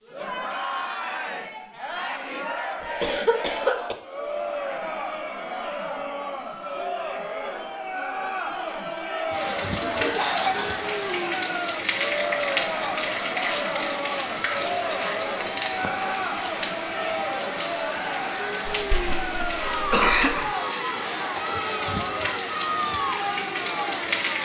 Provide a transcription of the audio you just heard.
(no speech)